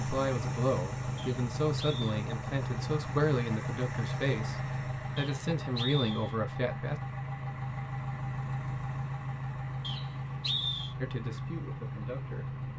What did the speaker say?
The fly was a blow, given so suddenly and planted so squarely in the conductor's face, that it sent him reeling over a fat basket. To dispute with the conductor